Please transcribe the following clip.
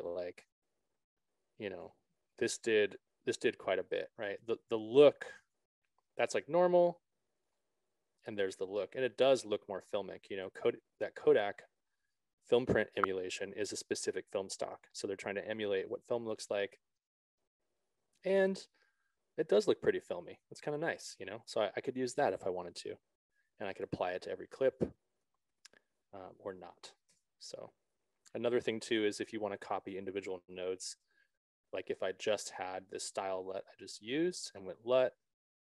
like, you know, this did quite a bit, right? The look, that's like normal, and there's the look, and it does look more filmic. You know, that Kodak film print emulation is a specific film stock, so they're trying to emulate what film looks like, and it does look pretty filmy. It's kind of nice, you know. So I could use that if I wanted to, and I could apply it to every clip or not. So another thing too is if you want to copy individual nodes, like if I just had this style LUT I just used and went LUT,